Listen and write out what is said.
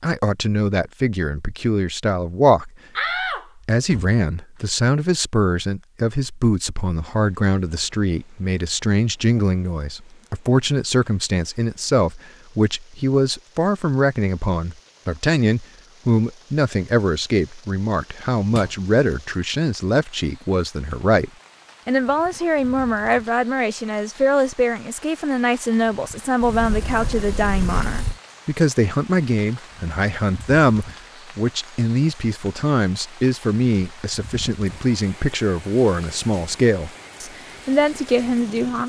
I ought to know that figure and peculiar style of walk. As he ran, the sound of his spurs and of his boots upon the hard ground of the street made a strange jingling noise, a fortunate circumstance in itself, which he was far from reckoning upon. D'Artagnan, whom nothing ever escaped, remarked how much redder Truchen's left cheek was than her right. An involuntary murmur of admiration at his fearless bearing escaped from the knights and nobles assembled round the couch of the dying monarch. Because they hunt my game, and I hunt them, which in these peaceful times is for me a sufficiently pleasing picture of war on a small scale. And then to get him to do harm,